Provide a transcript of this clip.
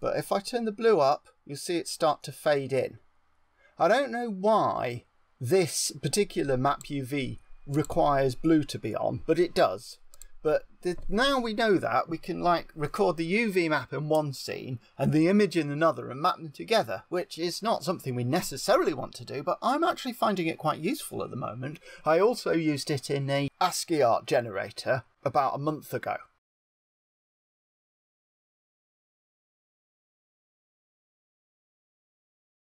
But if I turn the blue up, you'll see it start to fade in. I don't know why this particular map UV requires blue to be on, but it does. But now we know that, we can like record the UV map in one scene and the image in another and map them together, which is not something we necessarily want to do, but I'm actually finding it quite useful at the moment. I also used it in a ASCII art generator about a month ago.